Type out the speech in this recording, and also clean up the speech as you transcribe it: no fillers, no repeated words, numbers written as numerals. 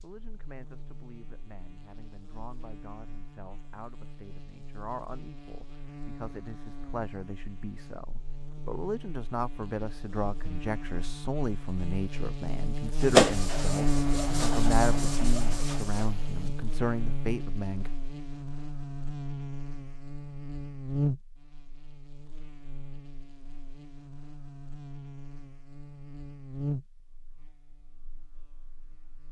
Religion commands us to believe that men, having been drawn by God himself out of a state of nature, are unequal, because it is his pleasure they should be so. But religion does not forbid us to draw conjectures solely from the nature of man, considered in itself, from that of the beings around him, concerning the fate of mankind.